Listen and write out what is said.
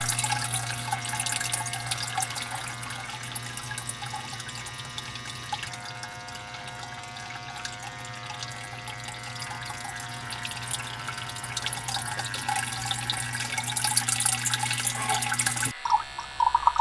(no speech)